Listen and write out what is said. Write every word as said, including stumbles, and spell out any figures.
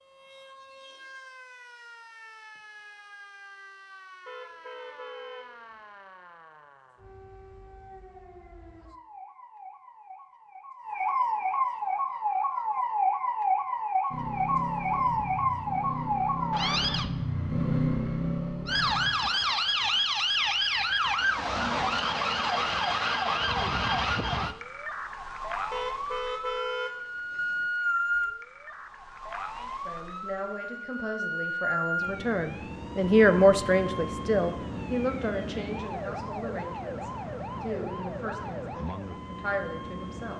Now waited composedly for Alan's return, and here, more strangely still, he looked on a change in the household arrangements, due in the first place entirely to himself.